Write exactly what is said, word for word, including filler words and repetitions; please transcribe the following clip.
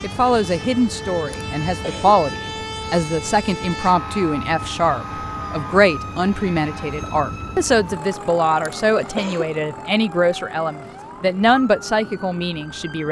It follows a hidden story and has the quality, as the second impromptu in F sharp, of great, unpremeditated art. Episodes of this ballade are so attenuated of any grosser element that none but psychical meaning should be